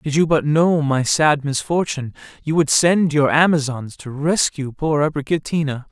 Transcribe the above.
Did you but know my sad misfortune, you would send your Amazons to rescue poor Abricotina.